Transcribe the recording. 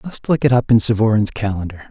Let's look it up in Zavorin's calendar.